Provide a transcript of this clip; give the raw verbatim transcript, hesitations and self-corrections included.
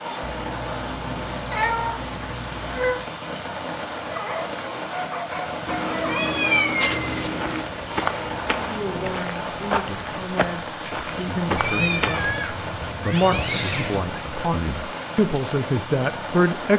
Remarks of his blunt, haughty, pupils as they sat, heard